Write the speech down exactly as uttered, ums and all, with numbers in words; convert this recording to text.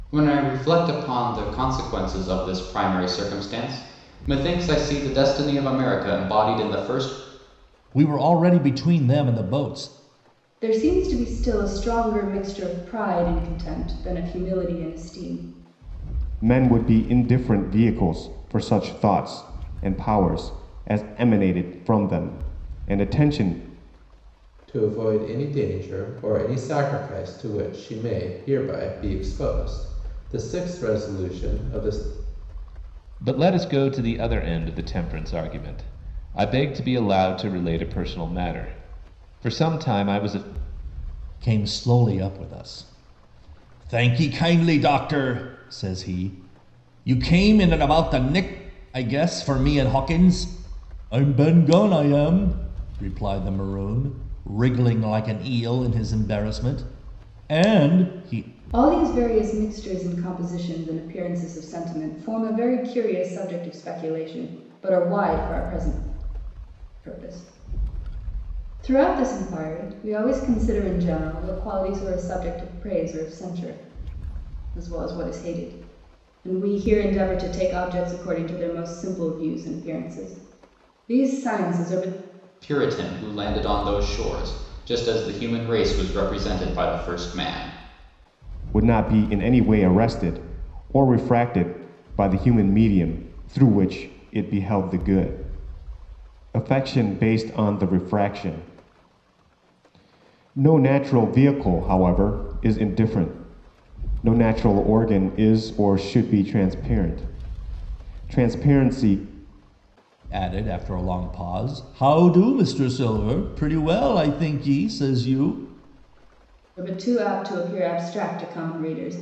When I reflect upon the consequences of this primary circumstance, methinks I see the destiny of America embodied in the first. We were already between them and the boats. There seems to be still a stronger mixture of pride and contempt than of humility and esteem. Men would be indifferent vehicles for such thoughts and powers as emanated from them, and attention to avoid any danger or any sacrifice to which she may hereby be exposed. The sixth resolution of this. But let us go to the other end of the temperance argument. I beg to be allowed to relate a personal matter. For some time I was a... came slowly up with us. Thank ye kindly, doctor, says he. You came in and about the nick, I guess, for me and Hawkins. I'm Ben Gunn, I am, replied the maroon, wriggling like an eel in his embarrassment. And he... All these various mixtures and compositions and appearances of sentiment form a very curious subject of speculation, but are wide for our present purpose. Throughout this inquiry, we always consider in general what qualities are a subject of praise or of censure, as well as what is hated, and we here endeavor to take objects according to their most simple views and appearances. These sciences are but Puritan who landed on those shores, just as the human race was represented by the first man, would not be in any way arrested or refracted by the human medium through which it beheld the good. Affection based on the refraction. No natural vehicle, however, is indifferent. No natural organ is or should be transparent. Transparency, added after a long pause. How do, Mister Silver? Pretty well, I think ye, says you. But too apt to appear abstract to common readers.